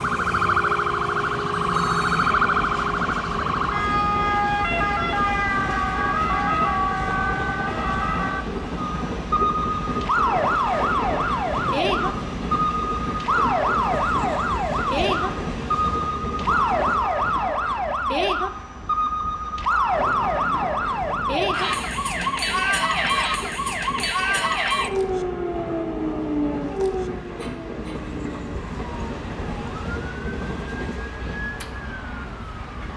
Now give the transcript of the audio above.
(no speech)